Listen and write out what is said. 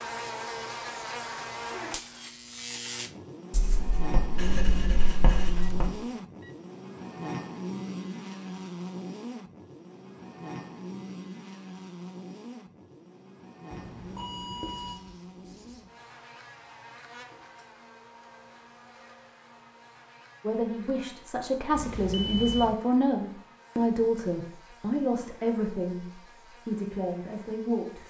Whether he wished such a cataclysm in his life or no. "My daughter, I lost everything," he declared as they walked